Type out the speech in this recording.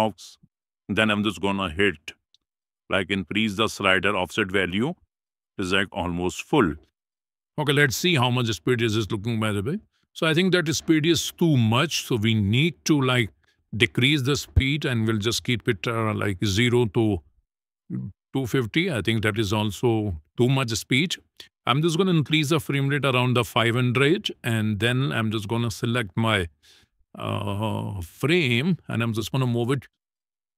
box. Then I'm just gonna hit like increase the slider offset value. Is like almost full. Okay, let's see how much SPDS is looking by the way. So I think that SPDS is too much. So we need to like decrease the speed and we'll just keep it like 0 to 250. I think that is also too much speed. I'm just going to increase the frame rate around the 500 and then I'm just going to select my frame and I'm just going to move it